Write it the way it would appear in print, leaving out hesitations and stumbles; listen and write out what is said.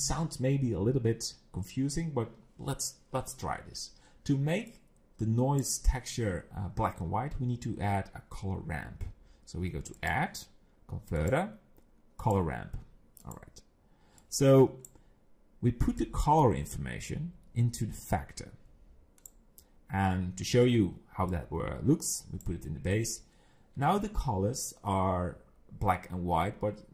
Sounds maybe a little bit confusing, but let's try this. To make the noise texture black and white, we need to add a color ramp. So we go to Add, Converter, Color Ramp. All right. So we put the color information into the factor. And to show you how that looks, we put it in the base. Now the colors are black and white, but